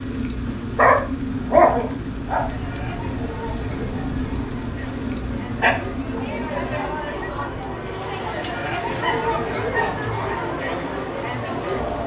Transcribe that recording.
(no speech)